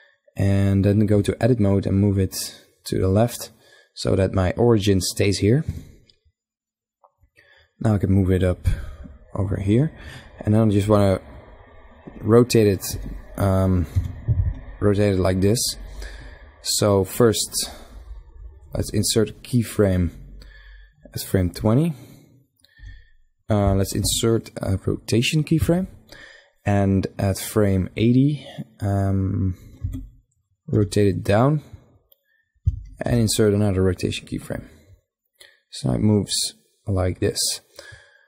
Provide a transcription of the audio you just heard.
and then go to edit mode and move it to the left so that my origin stays here. Now I can move it up over here, and then I just want to rotate it like this. So first let's insert a keyframe as frame 20. Let's insert a rotation keyframe, and at frame 80 rotate it down and insert another rotation keyframe. So it moves like this.